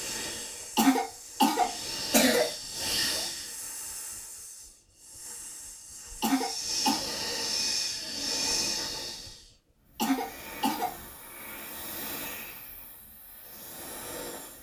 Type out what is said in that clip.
(no speech)